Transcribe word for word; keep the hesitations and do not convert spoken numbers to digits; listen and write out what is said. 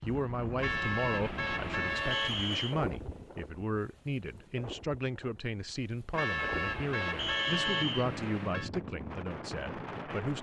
If you were my wife tomorrow, I should expect to use your money, if it were needed, in struggling to obtain a seat in Parliament and a hearing there. This will be brought to you by Stickling, the note said. But who's